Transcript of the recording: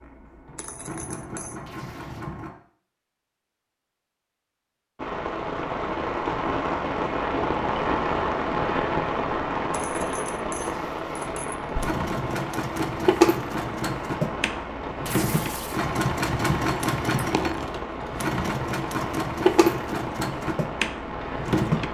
(no speech)